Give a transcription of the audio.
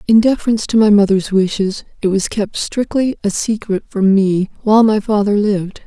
In deference to my mother's wishes, it was kept strictly a secret from me while my father lived.